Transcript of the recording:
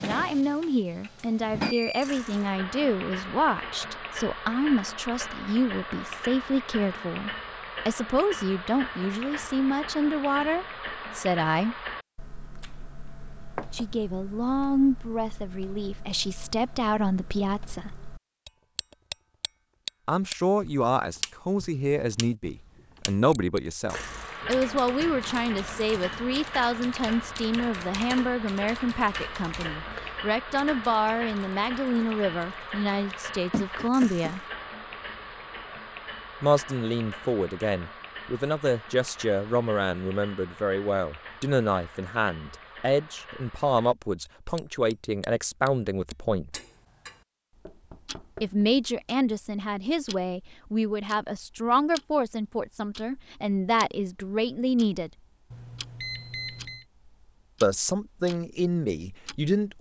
But I am known here, and I fear everything I do is watched, so I must trust that you will be safely cared for." "I suppose you don't usually see much under water?" said I. She gave a long breath of relief as she stepped out on the piazza. "I'm sure you are as cozy here as need be, and nobody but yourself." "It was while we were trying to save a 3,000-ton steamer of the Hamburg American Packet Company, wrecked on a bar in the Magdalena River, United States of Colombia." Marsden leaned forward again. With another gesture Romoran remembered very well, dinner knife in hand, edge and palm upwards, punctuating and expounding with the point. "If Major Anderson had his way, we would have a stronger force in Fort Sumter, and that is greatly needed." "There's something in me you didn't